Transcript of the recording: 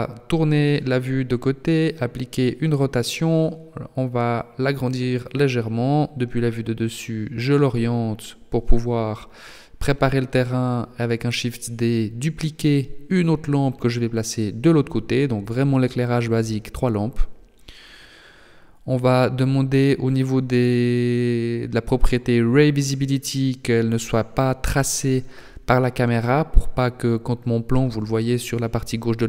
tourner la vue de côté, appliquer une rotation. On va l'agrandir légèrement. Depuis la vue de dessus, je l'oriente pour pouvoir préparer le terrain avec un Shift D, dupliquer une autre lampe que je vais placer de l'autre côté. Donc vraiment l'éclairage basique, 3 lampes. On va demander au niveau de la propriété Ray Visibility qu'elle ne soit pas tracée par la caméra pour pas que quand mon plan, vous le voyez sur la partie gauche de